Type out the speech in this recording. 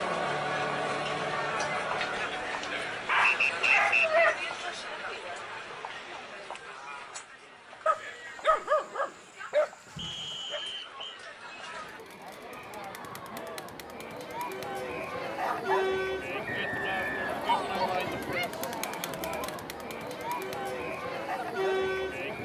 (no speech)